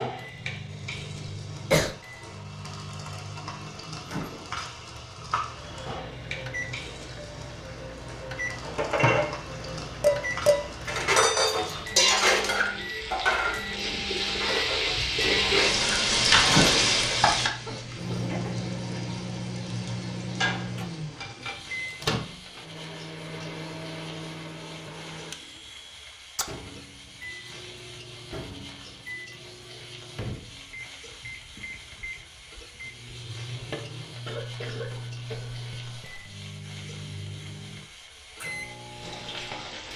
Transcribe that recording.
(no speech)